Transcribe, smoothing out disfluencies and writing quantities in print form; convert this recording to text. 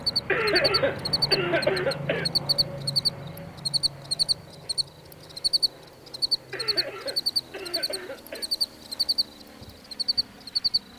(no speech)